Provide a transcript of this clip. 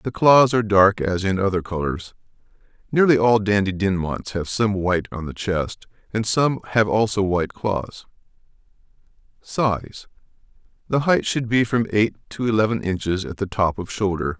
The claws are dark as in other colors. Nearly all Dandy Dinmonts have some white on the chest, and some have also white claws. Size. The height should be from 8 to 11 inches at the top of shoulder,